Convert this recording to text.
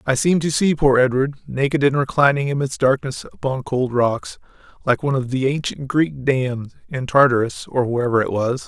I seemed to see poor Edward, naked and reclining amidst darkness upon cold rocks, like one of the ancient Greek damned in Tartarus, or wherever it was.